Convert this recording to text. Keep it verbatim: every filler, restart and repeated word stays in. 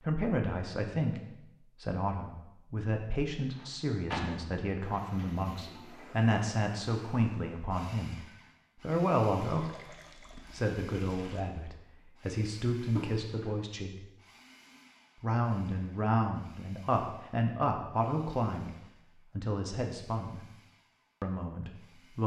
"From paradise, I think," said Otto, with that patient seriousness that he had caught from the monks, and that sat so quaintly upon him. "Farewell, Otto," said the good old abbot, as he stooped and kissed the boy's cheek. Round and round and up and up Otto climbed, until his head spun. For a moment,